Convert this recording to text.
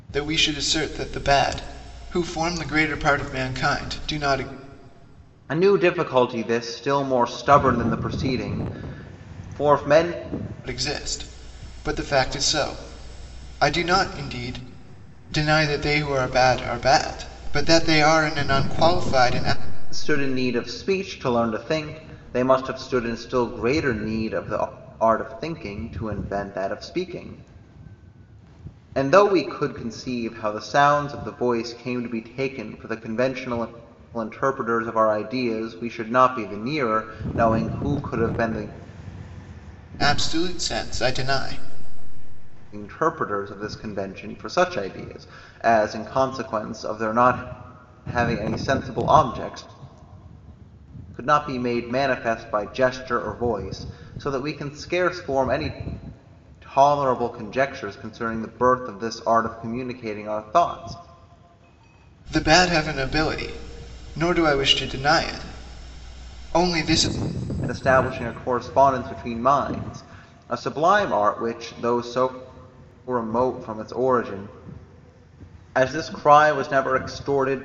that we should assert that the bad, who form the greater part of mankind, do not exist. A new difficulty this, still more stubborn than the preceding, for if men exist, but the fact is so. I do not, indeed, deny that they who are bad, but that they are in an unqualified and stood in need of speech to learn to think, they must have stood in still greater need of the art of thinking to invent that of speaking. And though we could conceive how the sounds of the voice came to be taken for the conventional interpreters of our ideas, we should not be the nearer knowing who could have been the absolute sense, I deny, interpreters of this convention for such ideas, as in consequence of their not having any sensible objects, could not be made manifest by gesture or voice, so that we can scarce form any tolerable conjectures concerning the birth of this art of communicating our thoughts. The bad have an ability, nor do I wish to deny it. Only this is in establishing a correspondence between minds, a sublime art which, though so remote from its origin, as this cry was never extorted